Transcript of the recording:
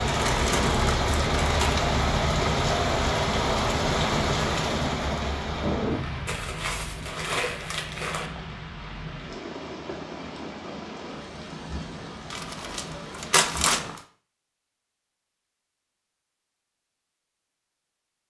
(no speech)